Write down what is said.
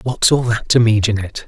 What's all that to me, Janet?